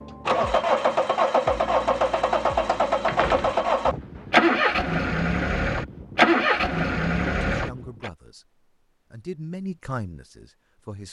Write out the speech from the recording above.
Younger brothers, and did many kindnesses for his